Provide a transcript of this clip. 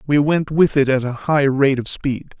We went with it at a high rate of speed.